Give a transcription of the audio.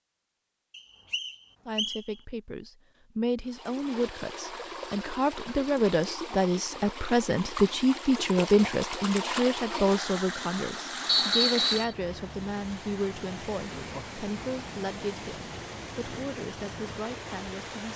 Scientific papers, made his own woodcuts, and carved the reredos that is at present the chief feature of interest in the church at Bolsover-Conyers. He gave us the address of the man we were to employ, Pennifer Ludgate Hill, but orders that his right hand was to be